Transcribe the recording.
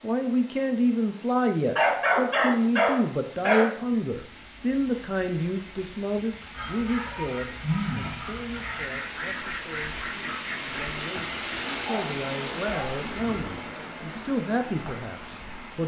Why, we can't even fly yet. What can we do but die of hunger?" Then the kind youth dismounted, drew his sword, and pulling his horse left the forest and the young lady. "So they are glad I have found you, and still happy perhaps, for